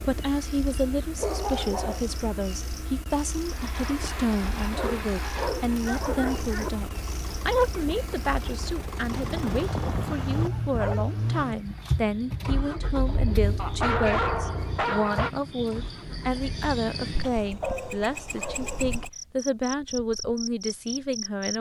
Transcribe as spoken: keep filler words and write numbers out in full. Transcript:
But as he was a little suspicious of his brothers, he fastened a heavy stone onto the rope and let them pull it up. "I have made the badger soup and have been waiting for you for a long time." Then he went home and built two boats, one of wood and the other of clay, lest the sheep think that the badger was only deceiving her in